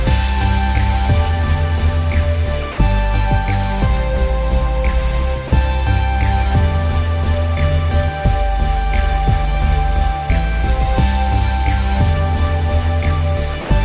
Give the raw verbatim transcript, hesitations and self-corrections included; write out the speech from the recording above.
(no speech)